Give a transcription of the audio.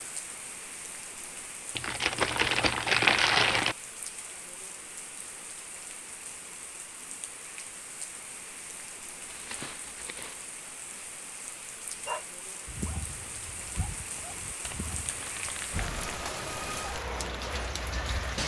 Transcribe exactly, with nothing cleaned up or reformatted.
(no speech)